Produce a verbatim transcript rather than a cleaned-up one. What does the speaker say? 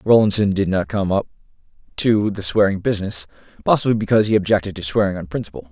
Rowlandson did not come up to the swearing business, possibly because he objected to swearing on principle.